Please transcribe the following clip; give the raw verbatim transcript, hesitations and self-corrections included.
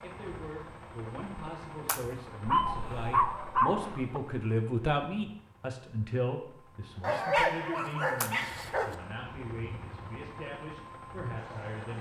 If there were the one possible source of meat supply, most people could live without meat. Just until the small competitor being the monopoly rate is reestablished, perhaps higher than